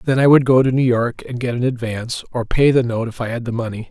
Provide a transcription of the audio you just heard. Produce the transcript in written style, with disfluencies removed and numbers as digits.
Then I would go to New York and get an advance or pay the note if I had the money.